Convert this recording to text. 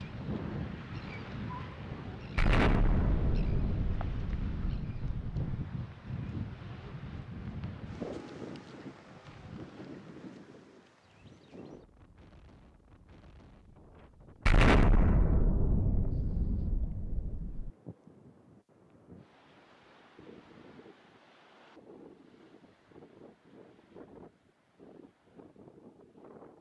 (no speech)